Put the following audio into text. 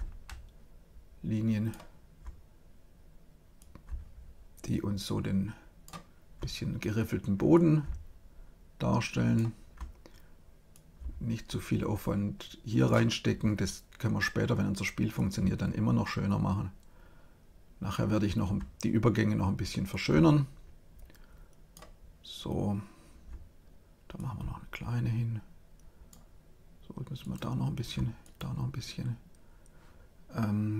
Linien, die uns so den bisschen geriffelten Boden darstellen. Nicht zu viel Aufwand hier reinstecken, das können wir später, wenn unser Spiel funktioniert, dann immer noch schöner machen. Nachher werde ich noch die Übergänge noch ein bisschen verschönern. So, da machen wir noch eine kleine hin. So, müssen wir da noch ein bisschen, da noch ein bisschen.